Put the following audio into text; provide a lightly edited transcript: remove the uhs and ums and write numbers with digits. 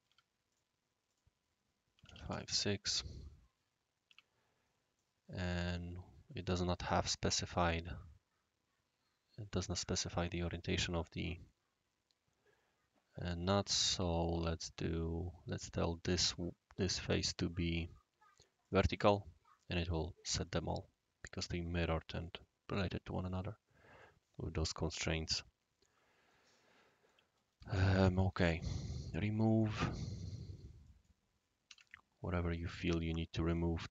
5, 6, and it does not have specified. It does not specify the orientation of the nuts. So let's tell this face to be vertical, and it will set them all because they mirrored and related to one another with those constraints. Okay, remove whatever you feel you need to remove